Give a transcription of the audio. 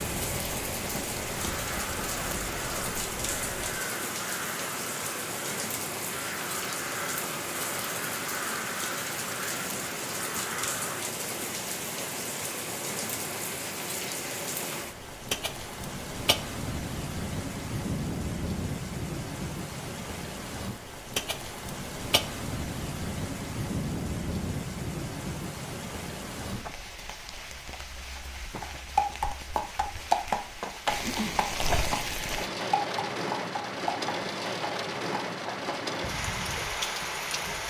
(no speech)